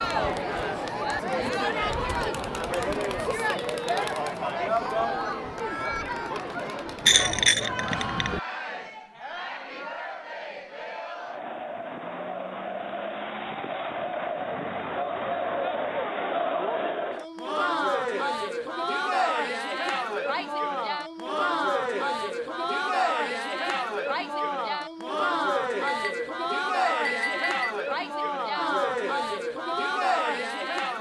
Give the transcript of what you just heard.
(no speech)